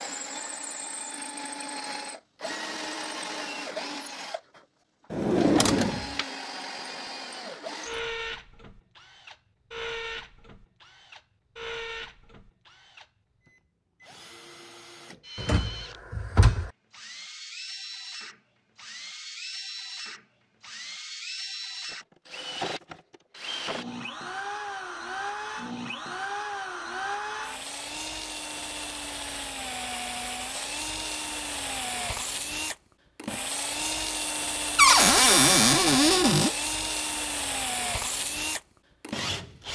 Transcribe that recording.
(no speech)